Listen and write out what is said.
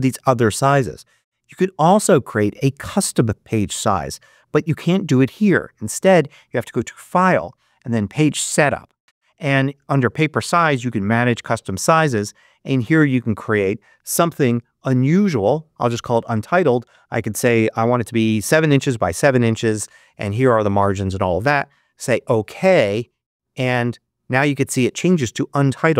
these other sizes. You could also create a custom page size, but you can't do it here. Instead, you have to go to File and then Page Setup. And under Paper Size, you can manage custom sizes. And here you can create something unusual. I'll just call it untitled. I could say I want it to be 7 inches by 7 inches. And here are the margins and all of that. Say OK. And now you can see it changes to untitled.